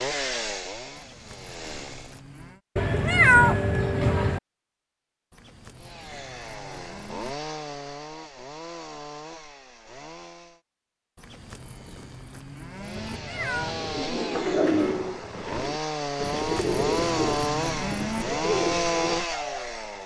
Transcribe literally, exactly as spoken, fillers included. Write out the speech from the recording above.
(no speech)